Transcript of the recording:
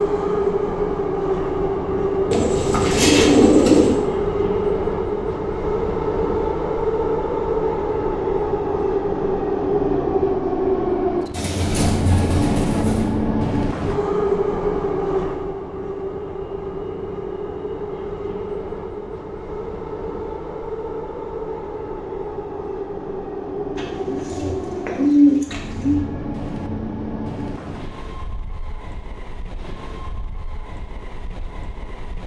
(no speech)